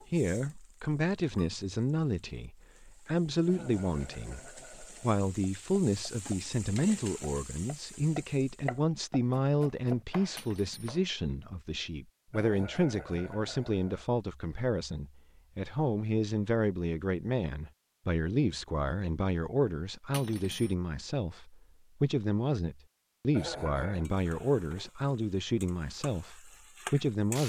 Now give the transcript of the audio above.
Here, combativeness is a nullity, absolutely wanting, while the fullness of the sentimental organs indicate at once the mild and peaceful disposition of the sheep. Whether intrinsically or simply in default of comparison, at home he is invariably a great man. By your leave, squire, and by your orders, I'll do the shooting myself. Which of them wasn't it? Leave, squire, and by your orders, I'll do the shooting myself. Which of them was it?